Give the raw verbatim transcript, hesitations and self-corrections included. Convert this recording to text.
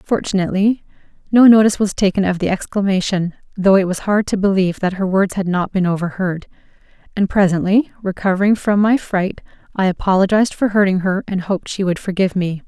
Fortunately, no notice was taken of the exclamation, though it was hard to believe that her words had not been overheard. And presently, recovering from my fright, I apologized for hurting her and hoped she would forgive me.